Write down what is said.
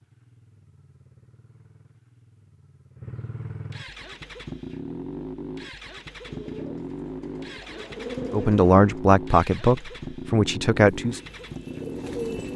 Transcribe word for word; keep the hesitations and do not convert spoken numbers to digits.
Opened a large black pocketbook, from which he took out two...